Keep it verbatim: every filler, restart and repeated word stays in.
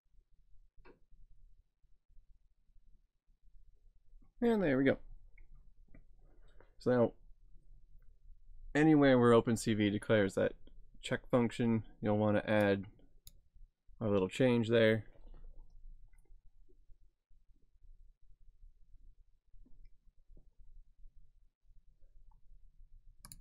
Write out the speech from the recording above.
And there we go. So now, anywhere where OpenCV declares that check function, you'll want to add a little change there.